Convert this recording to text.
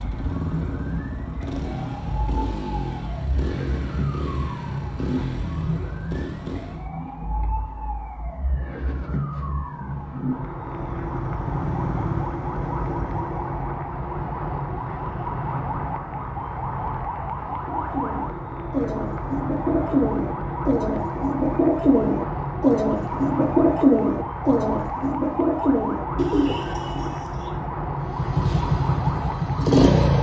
(no speech)